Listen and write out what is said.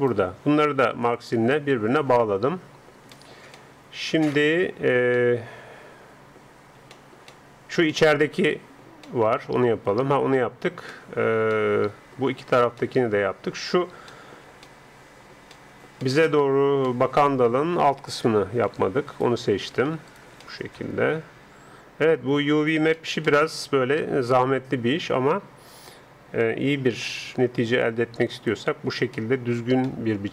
burada. Bunları da Marksin'le birbirine bağladım. Şimdi şu içerideki var. Onu yapalım. Onu yaptık. Bu iki taraftakini de yaptık. Şu bize doğru bakan dalın alt kısmını yapmadık. Onu seçtim. Bu şekilde. Evet, bu UV map işi biraz böyle zahmetli bir iş ama iyi bir netice elde etmek istiyorsak bu şekilde düzgün bir